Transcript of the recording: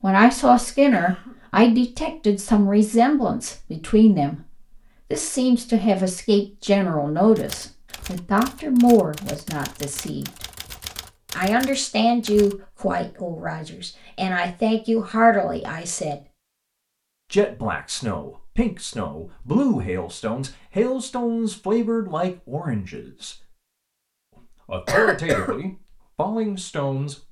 When I saw Skinner, I detected some resemblance between them. This seems to have escaped general notice, but Dr. Moore was not deceived. I understand you quite, Old Rogers, and I thank you heartily, I said. Jet black snow, pink snow, blue hailstones, hailstones flavored like oranges. Authoritatively, falling stones